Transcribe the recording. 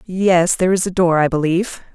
Yes, there is a door, I believe.